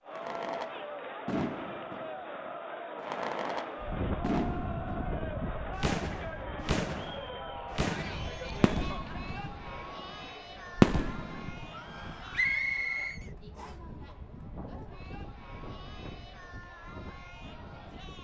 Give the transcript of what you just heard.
(no speech)